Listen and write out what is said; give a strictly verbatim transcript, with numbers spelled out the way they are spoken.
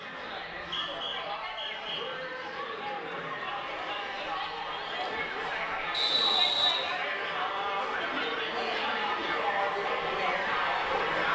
(no speech)